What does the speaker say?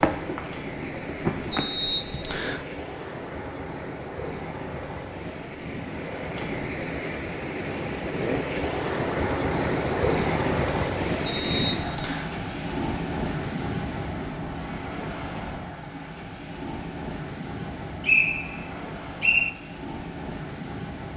(no speech)